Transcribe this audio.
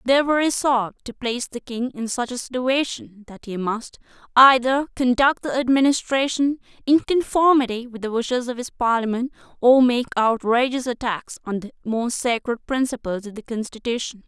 They were resolved to place the king in such a situation that he must either conduct the administration in conformity with the wishes of his parliament or make outrageous attacks on the most sacred principles of the constitution.